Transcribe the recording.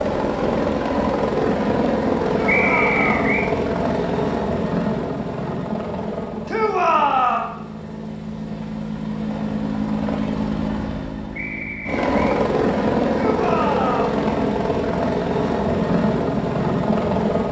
(no speech)